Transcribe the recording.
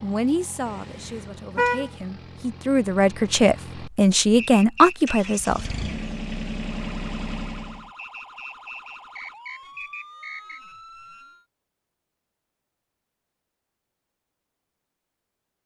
When he saw that she was about to overtake him, he threw the red kerchief, and she again occupied herself.